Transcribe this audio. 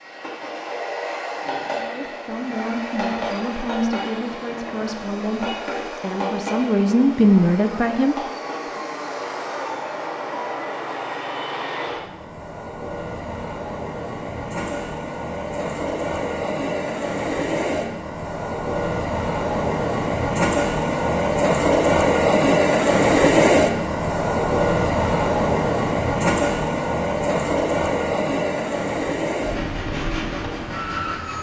Hello from Wellington. Jonathan is the Google Trends correspondent and for some reason been murdered by him.